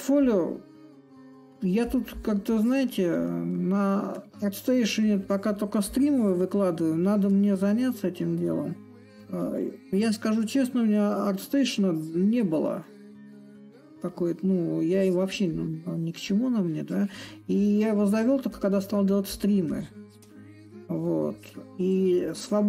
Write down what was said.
портфолио я тут как-то, знаете, на ArtStation пока только стримы выкладываю. Надо мне заняться этим делом. Я скажу честно, у меня ArtStation не было. Какой-то, я и вообще ни к чему на мне, да. И я его завел только когда стал делать стримы. Вот. И свобода